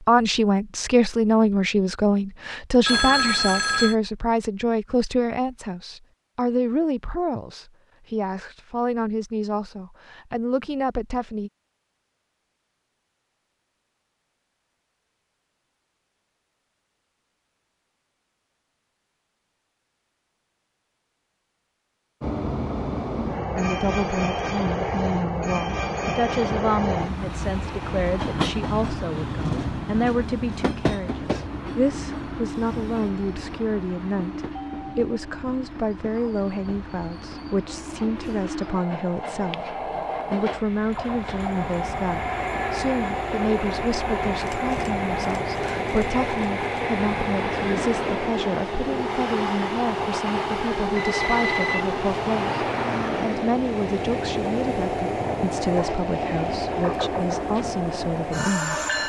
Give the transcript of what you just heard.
On she went, scarcely knowing where she was going, till she found herself, to her surprise and joy, close to her aunt's house. "Are they really pearls?" he asked, falling on his knees also, and looking up at Tephany. And the double-barreled gun hanging on the wall. The Duchess of Omnium had since declared that she also would go, and there were to be 2 carriages. This was not alone the obscurity of night. It was caused by very low-hanging clouds, which seemed to rest upon the hill itself, and which were mounting and filling the whole sky. Soon the neighbors whispered their surprise among themselves, for Tephany had not been able to resist the pleasure of putting feathers in her hair for some of the people who despised her for her poor clothes, and many were the jokes she made about them. It's to this public house, which is also a sort of an inn,